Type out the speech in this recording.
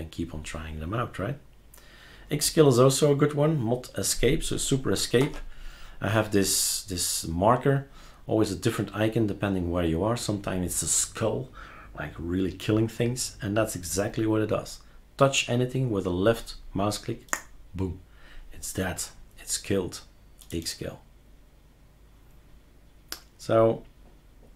and keep on trying them out, right? Xkill is also a good one. Mod escape, so super escape. I have this marker, always a different icon depending where you are. Sometimes it's a skull, like really killing things, and that's exactly what it does. Touch anything with a left mouse click, boom, it's dead, it's killed. Xkill. So